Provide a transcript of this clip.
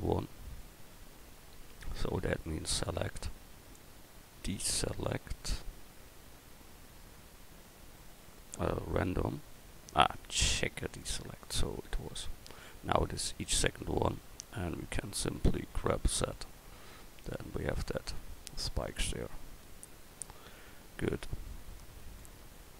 1. So that means select, deselect, random, checker deselect, so it was. Now it is each second one, and we can simply grab set. Then we have that spikes there. Good.